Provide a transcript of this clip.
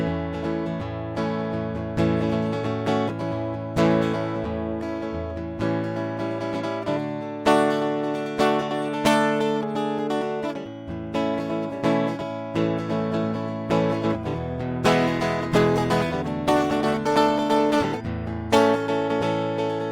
(no speech)